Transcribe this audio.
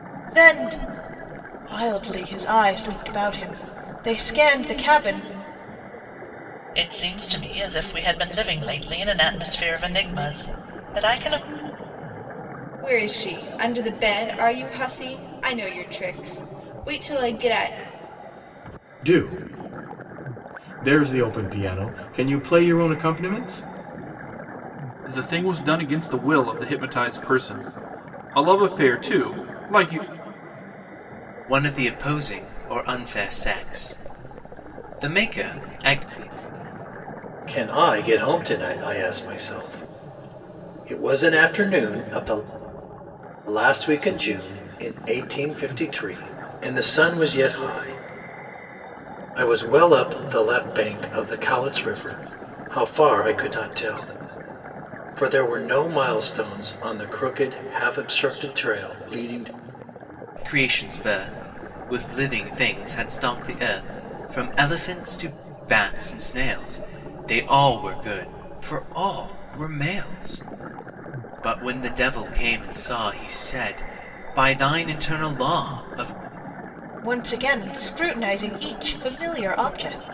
Then wildly his eyes looked about him. They scanned the cabin. "It seems to me as if we had been living lately in an atmosphere of enigmas. But I can... Where is she? Under the bed, are you, hussy? I know your tricks. Wait till I get at... Do. There's the open piano. Can you play your own accompaniments?" The thing was done against the will of the hypnotized person. A love affair, too, like you... One of the opposing or unfair sex. The maker... Can I get home tonight, I asked myself. It was an afternoon of the last week in June in 1853, and the sun was yet high. I was well up the left bank of the Cowlitz River, how far I could not tell, for there were no milestones on the crooked, half-obstructed trail leading to creation's birth, with living things had stalked the earth, from elephants to bats and snails. They all were good, for all were males. But when the devil came and saw, he said, "By thine eternal law of..." Once again scrutinizing each familiar object.